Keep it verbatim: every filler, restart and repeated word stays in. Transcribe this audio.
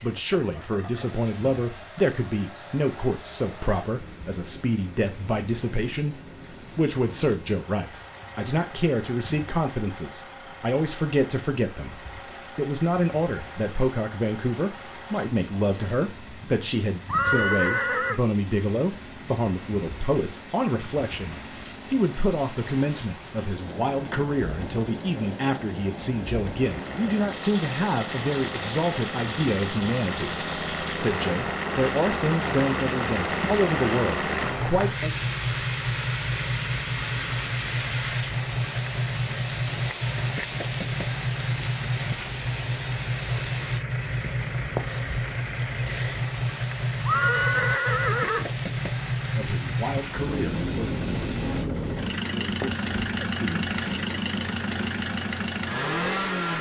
But surely for a disappointed lover there could be no course so proper as a speedy death by dissipation, which would serve Joe right. I do not care to receive confidences. I always forget to forget them. It was not in order that Pocock Vancouver might make love to her that she had sent away Bonamy Bigelow, the harmless little poet. On reflection, he would put off the commencement of his wild career until the evening after he had seen Joe again. "You do not seem to have a very exalted idea of humanity," said Joe. "There are things done every day, all over the world, quite as... of his wild career until...